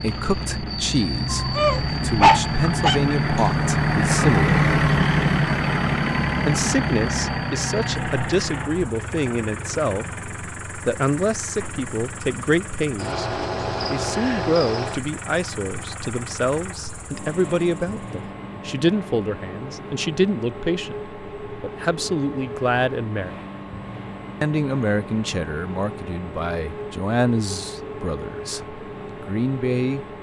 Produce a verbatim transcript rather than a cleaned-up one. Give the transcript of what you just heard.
a cooked cheese, to which Pennsylvania pot is similar. And sickness is such a disagreeable thing in itself that unless sick people take great pains, they soon grow to be eyesores to themselves and everybody about them. She didn't fold her hands, and she didn't look patient, but absolutely glad and merry. Standing American cheddar marketed by Joanna's Brothers, Green Bay,